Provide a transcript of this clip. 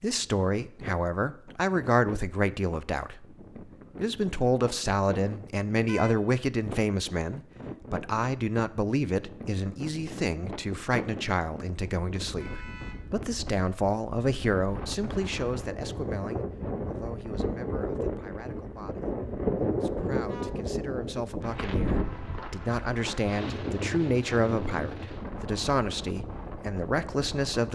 This story, however, I regard with a great deal of doubt. It has been told of Saladin and many other wicked and famous men, but I do not believe it is an easy thing to frighten a child into going to sleep. But this downfall of a hero simply shows that Esquemeling, although he was a member of the piratical body, and was proud to consider himself a buccaneer, did not understand the true nature of a pirate, the dishonesty and the recklessness of